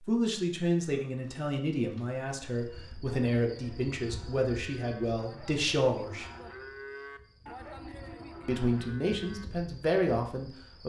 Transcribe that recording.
Foolishly translating an Italian idiom, I asked her, with an air of deep interest, whether she had, well, d'échange between two nations depends very often